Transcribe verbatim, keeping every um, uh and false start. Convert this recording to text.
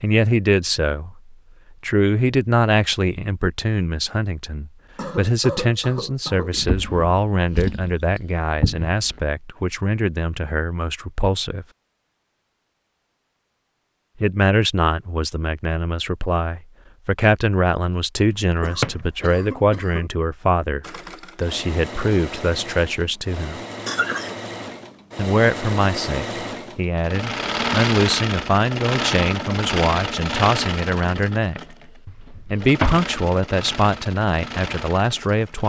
and yet he did so. True, he did not actually importune Miss Huntington, but his attentions and services were all rendered under that guise and aspect which rendered them to her most repulsive. "It matters not," was the magnanimous reply, for Captain Rattlin was too generous to betray the quadroon to her father, though she had proved thus treacherous to him. "And wear it for my sake," he added, unloosing a fine gold chain from his watch and tossing it around her neck. "And be punctual at that spot tonight after the last ray of twilight.